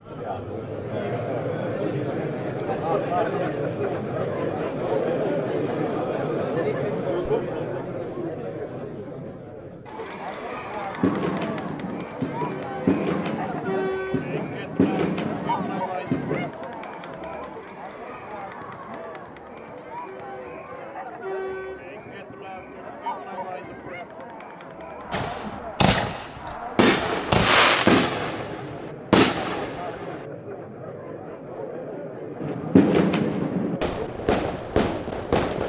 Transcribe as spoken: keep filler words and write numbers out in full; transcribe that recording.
(no speech)